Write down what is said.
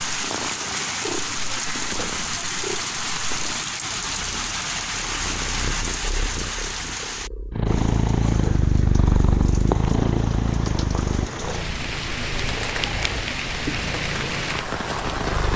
(no speech)